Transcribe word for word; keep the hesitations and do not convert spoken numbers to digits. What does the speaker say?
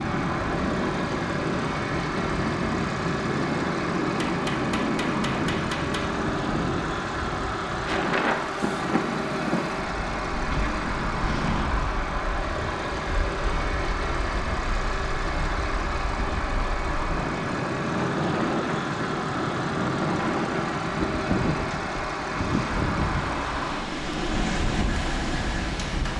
(no speech)